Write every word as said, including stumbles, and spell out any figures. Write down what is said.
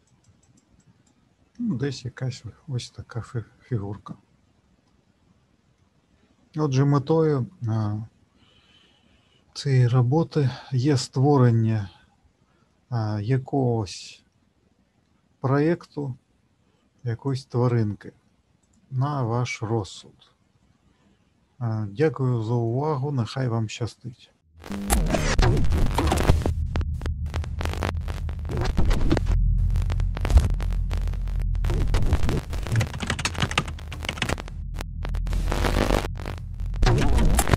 Ну, десь якась ось така фігурка. Отже, метою цієї роботи є створення якогось проєкту, якоїсь тваринки на ваш розсуд. Дякую за увагу, нехай вам щастить.